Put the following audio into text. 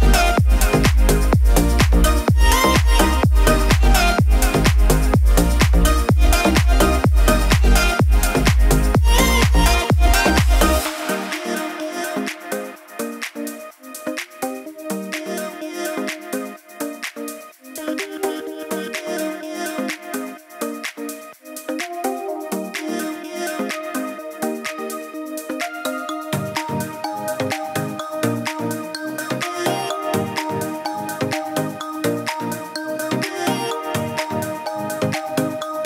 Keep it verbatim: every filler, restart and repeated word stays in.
(no speech)